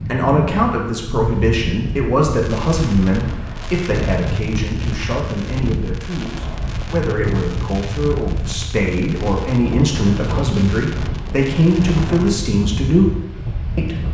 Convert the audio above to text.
And on account of this prohibition, it was that the husbandmen, if they had occasion to sharpen any of their tools, whether it were a coulter or spade or any instrument of husbandry, they came to the Philistines to do it.